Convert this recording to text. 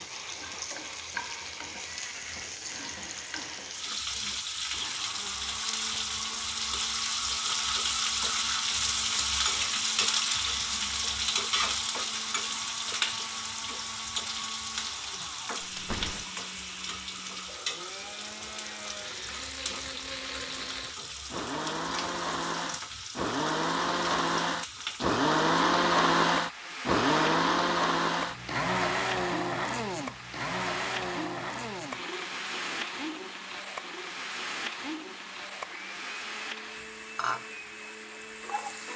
(no speech)